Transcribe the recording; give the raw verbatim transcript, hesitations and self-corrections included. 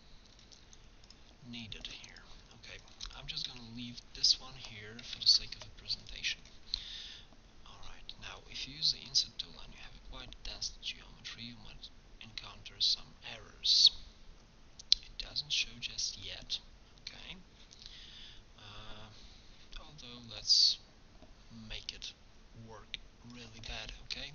needed here. Okay, I'm just going to leave this one here for the sake of the presentation. Alright, now if you use the insert tool and you have a quite dense geometry, you might encounter some errors. It doesn't show just yet, okay? Uh, although let's make it work really bad, okay?